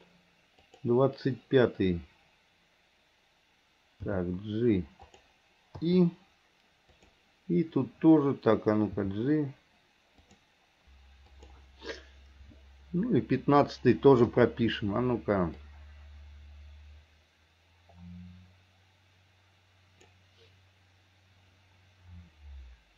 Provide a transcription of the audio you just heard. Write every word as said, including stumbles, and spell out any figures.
двадцать пятый. Так, G. И. И тут тоже. Так, а ну-ка, G. Ну и пятнадцатый тоже пропишем. А ну-ка.